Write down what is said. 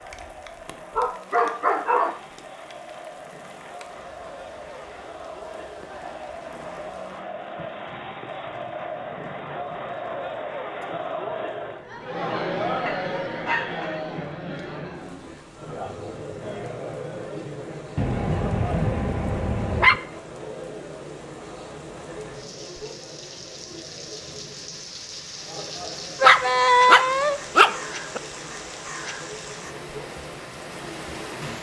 (no speech)